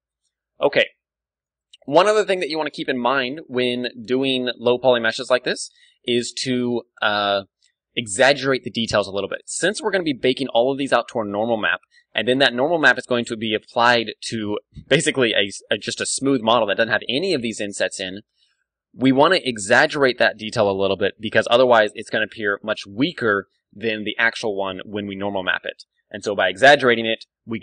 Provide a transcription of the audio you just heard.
Okay. One other thing that you want to keep in mind when doing low poly meshes like this is to exaggerate the details a little bit. Since we're going to be baking all of these out to our normal map, and then that normal map is going to be applied to basically just a smooth model that doesn't have any of these insets in, we want to exaggerate that detail a little bit because otherwise it's going to appear much weaker than the actual one when we normal map it. And so by exaggerating it, we